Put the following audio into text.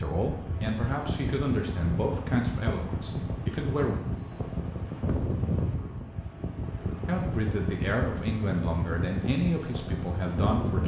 after all, and perhaps he could understand both kinds of eloquence, if it were one. He had breathed the air of England longer than any of his people had done for